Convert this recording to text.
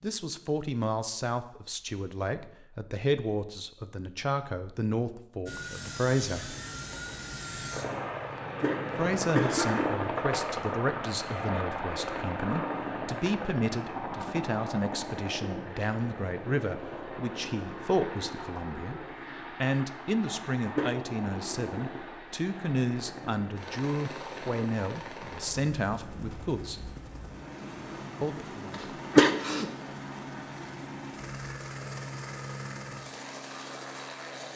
This was 40 miles south of Stewart Lake, at the headwaters of the Nechako, the North Fork of the Fraser. Fraser had sent a request to the directors of the North West Company to be permitted to fit out an expedition down the Great River, which he thought was the Columbia, and in the spring of 1807, 2 canoes under Jules Quesnel were sent out with goods.